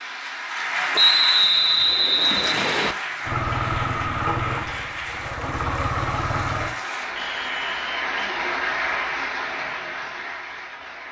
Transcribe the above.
(no speech)